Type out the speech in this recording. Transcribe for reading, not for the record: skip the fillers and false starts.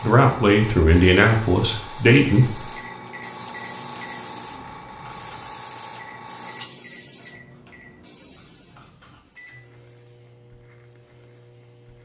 The route lay through Indianapolis, Dayton,